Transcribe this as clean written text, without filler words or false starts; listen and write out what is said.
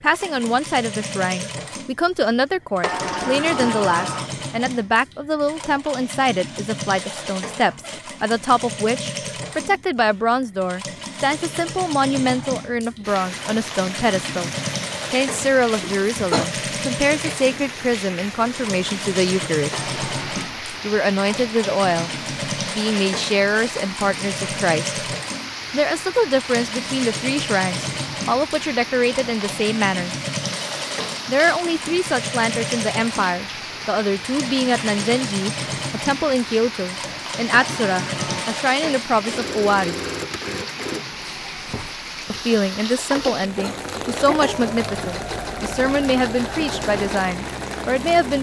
Passing on one side of the shrine, we come to another court, cleaner than the last, and at the back of the little temple inside it is a flight of stone steps, at the top of which, protected by a bronze door, stands a simple monumental urn of bronze on a stone pedestal. Saint Cyril of Jerusalem compares the sacred chrism in confirmation to the Eucharist. We were anointed with oil, being made sharers and partners of Christ. There is little difference between the 3 shrines, all of which are decorated in the same manner. There are only 3 such lanterns in the empire, the other 2 being at Nanzenji, a temple in Kyoto, and Atsura, a shrine in the province of Owari. A feeling in this simple ending with so much magnificence. The sermon may have been preached by design, or it may have been